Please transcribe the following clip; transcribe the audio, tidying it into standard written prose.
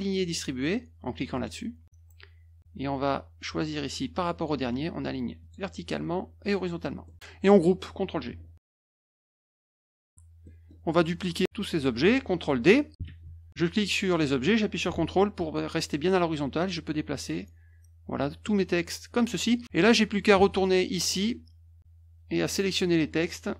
aligner et distribuer en cliquant là-dessus. Et on va choisir ici, par rapport au dernier, on aligne verticalement et horizontalement. Et on groupe, CTRL-G. On va dupliquer tous ces objets, CTRL-D. Je clique sur les objets, j'appuie sur CTRL pour rester bien à l'horizontale. Je peux déplacer voilà, tous mes textes comme ceci. Et là, j'ai plus qu'à retourner ici et à sélectionner les textes